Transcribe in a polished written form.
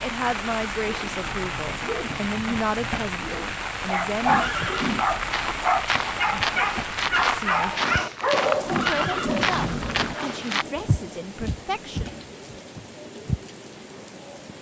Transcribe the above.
It had my gracious approval." And then he nodded pleasantly, and examined Seymour. "Pray don't sit down. And she dresses in perfection."